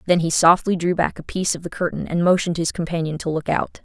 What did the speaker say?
Then he softly drew back a piece of the curtain and motioned his companion to look out.